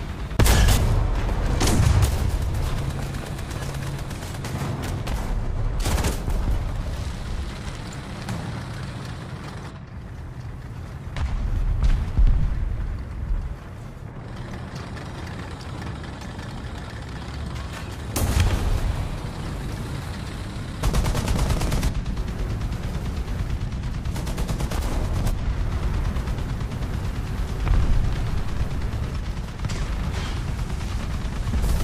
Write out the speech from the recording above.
(no speech)